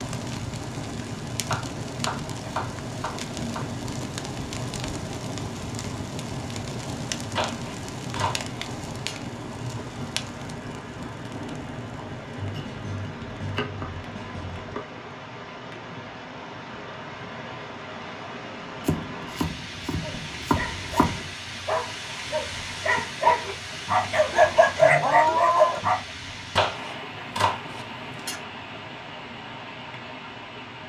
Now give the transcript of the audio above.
(no speech)